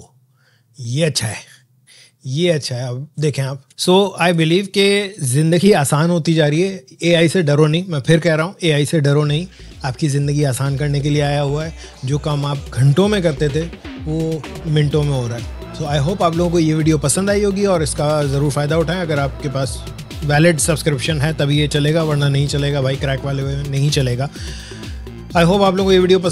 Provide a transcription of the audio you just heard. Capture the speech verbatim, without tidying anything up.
ये अच्छा है, ये अच्छा है। अब देखें आप, सो आई बिलीव कि ज़िंदगी आसान होती जा रही है। एआई से डरो नहीं, मैं फिर कह रहा हूँ, एआई से डरो नहीं। आपकी ज़िंदगी आसान करने के लिए आया हुआ है। जो काम आप घंटों में करते थे वो मिनटों में हो रहा है। सो आई होप आप लोगों को ये वीडियो पसंद आई होगी और इसका ज़रूर फ़ायदा उठाएं। अगर आपके पास वैलिड सब्सक्रिप्शन है तभी ये चलेगा, वरना नहीं चलेगा भाई, क्रैक वाले नहीं चलेगा। आई होप आप लोगों को ये वीडियो